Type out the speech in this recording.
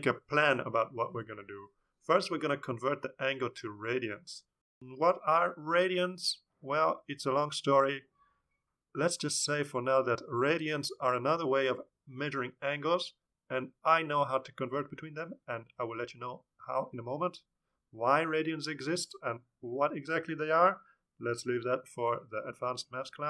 a plan about what we're going to do. First, we're going to convert the angle to radians. What are radians? Well, it's a long story. Let's just say for now that radians are another way of measuring angles, and I know how to convert between them, and I will let you know how in a moment. Why radians exist and what exactly they are, let's leave that for the advanced maths class.